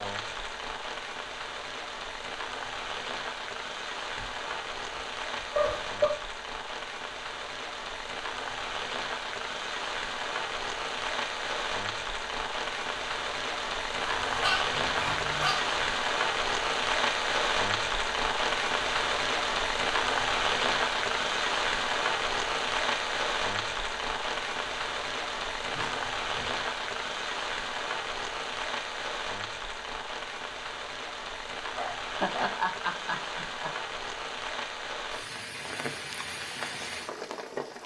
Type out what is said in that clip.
(no speech)